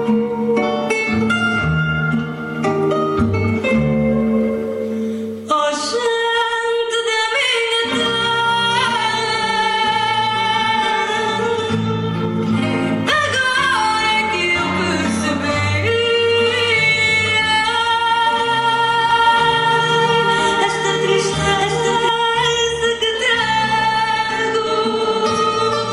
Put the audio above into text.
(no speech)